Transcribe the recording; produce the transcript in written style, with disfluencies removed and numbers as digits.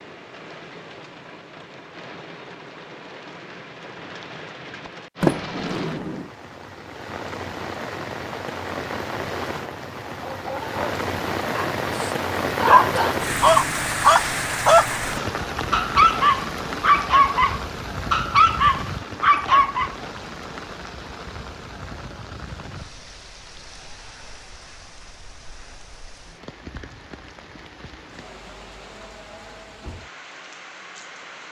(no speech)